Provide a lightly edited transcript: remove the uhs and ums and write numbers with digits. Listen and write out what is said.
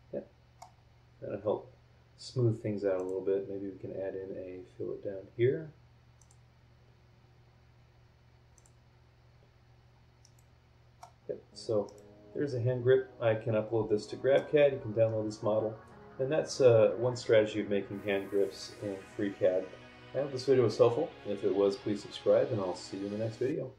Yeah, that'll help smooth things out a little bit. Maybe we can add in a fillet down here. Yep. So there's a hand grip. I can upload this to GrabCAD. You can download this model. And that's one strategy of making hand grips in FreeCAD. I hope this video was helpful. If it was, please subscribe, and I'll see you in the next video.